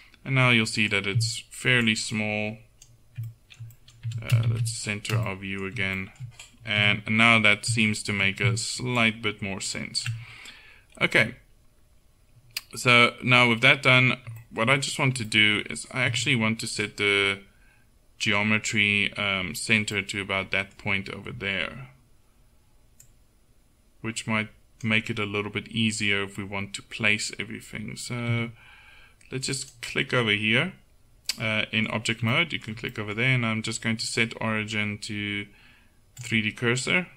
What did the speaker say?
And now you'll see that it's fairly small. Let's center our view again. And now that seems to make a slight bit more sense. Okay. So now with that done, what I just want to do is I actually want to set the geometry center to about that point over there, which might make it a little bit easier if we want to place everything. So let's just click over here in object mode. You can click over there, and I'm just going to set origin to 3D cursor.